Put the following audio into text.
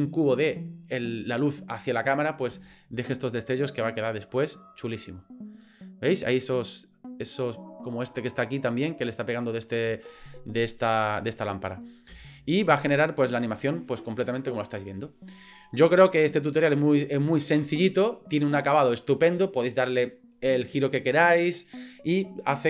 cubo de la luz hacia la cámara, pues deje estos destellos que va a quedar después chulísimo. ¿Veis? Hay esos como este que está aquí también, que le está pegando de esta lámpara. Y va a generar pues la animación pues completamente como la estáis viendo. Yo creo que este tutorial es muy sencillito, tiene un acabado estupendo, podéis darle el giro que queráis y hace